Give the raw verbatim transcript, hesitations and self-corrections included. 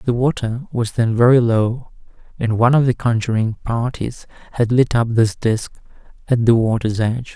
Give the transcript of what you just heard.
The water was then very low, and one of the conjuring parties had lit up this disc at the water's edge.